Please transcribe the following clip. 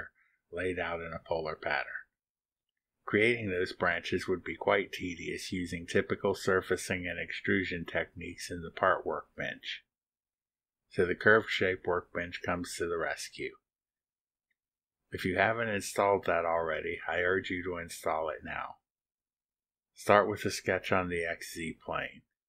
laid out in a polar pattern. Creating those branches would be quite tedious using typical surfacing and extrusion techniques in the part workbench. So the curved shape workbench comes to the rescue. If you haven't installed that already, I urge you to install it now. Start with a sketch on the XZ plane.